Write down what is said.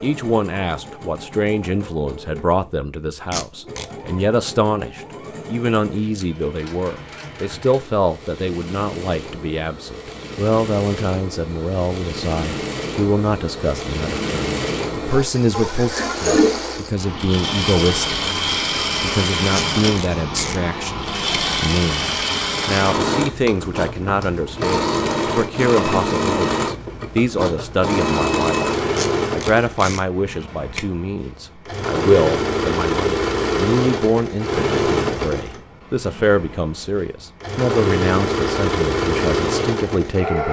Each one asked what strange influence had brought them to this house, and yet astonished, even uneasy though they were, they still felt that they would not like to be absent. "Well, Valentine," said Morrel with a sigh, "we will not discuss the matter. A person is repulsive to us because of being egoistic, because of not being that abstraction, me. Now, see things which I cannot understand, procure impossibilities. These are the study of my life. I gratify my wishes by two means. I will that my newly born infant may pray. This affair becomes serious. Never renounce the sentiment which has instinctively taken